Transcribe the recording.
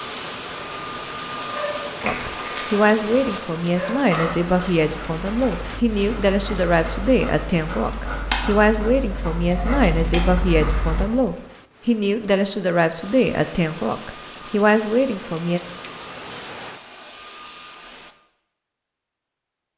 He was waiting for me at 9 at the Barrière de Fontainebleau. He knew that I should arrive today at 10 o'clock. He was waiting for me at 9 at the Barrière de Fontainebleau. He knew that I should arrive today at 10 o'clock. He was waiting for me at